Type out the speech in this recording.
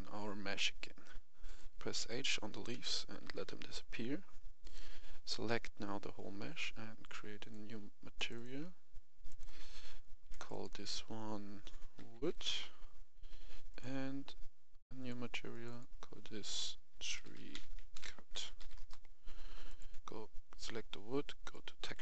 our mesh again. Press H on the leaves and let them disappear. Select now the whole mesh and create a new material. Call this one wood, and a new material, call this tree cut. Select the wood, go to texture.